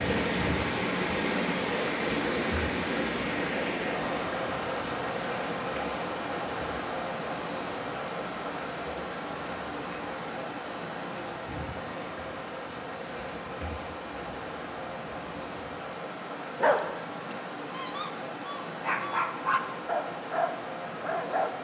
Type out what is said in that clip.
(no speech)